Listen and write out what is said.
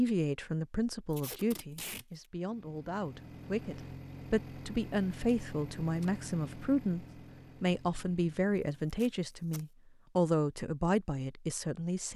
deviate from the principle of duty is beyond all doubt wicked, but to be unfaithful to my maxim of prudence may often be very advantageous to me, although to abide by it is certainly safe.